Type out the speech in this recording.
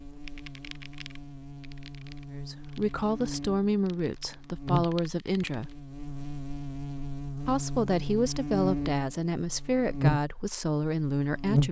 Recall the stormy Maruts, the followers of Indra. Possible that he was developed as an atmospheric god with solar and lunar attributes.